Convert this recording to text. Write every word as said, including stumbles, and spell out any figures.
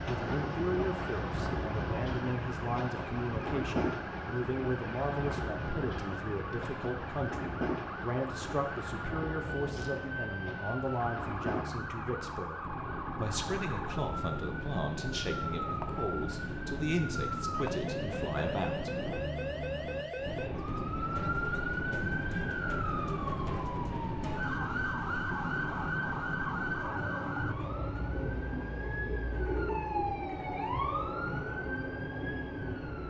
with inferior force and abandoning his lines of communication, moving with marvelous rapidity through a difficult country, Grant struck the superior forces of the enemy on the line from Jackson to Vicksburg. By spreading a cloth under a plant and shaking it with poles till the insects quit it and fly about.